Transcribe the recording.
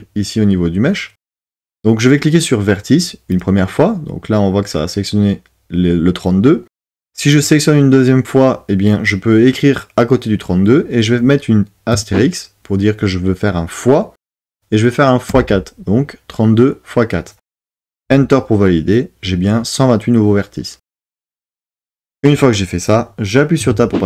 ici au niveau du mesh. Donc je vais cliquer sur vertice une première fois. Donc là, on voit que ça va sélectionner le 32. Si je sélectionne une deuxième fois, eh bien, je peux écrire à côté du 32 et je vais mettre une astérix pour dire que je veux faire un fois. Et je vais faire un x4, donc 32 x 4. Enter pour valider, j'ai bien 128 nouveaux vertices. Une fois que j'ai fait ça, j'appuie sur Tab pour